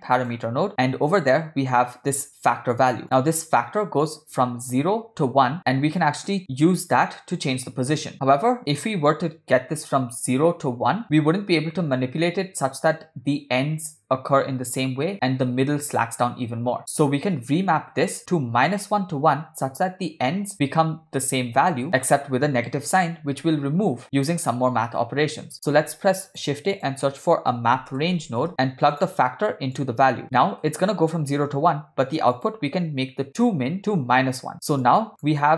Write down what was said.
parameter node, and over there we have this factor value. Now this factor goes from 0 to 1, and we can actually use that to change the position. However, if we were to get this from 0 to 1, we wouldn't be able to manipulate it such that the ends occur in the same way and the middle slacks down even more. So we can remap this to -1 to 1 such that the ends become the same value except with a negative sign, which we'll remove using some more math operations. So let's press Shift-A and search for a map range node and plug the factor into the value. Now it's going to go from 0 to 1, but the output we can make the 2min to -1. So now we have